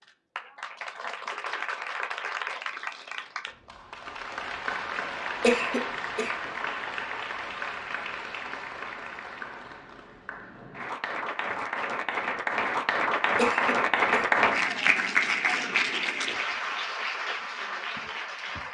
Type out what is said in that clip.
(no speech)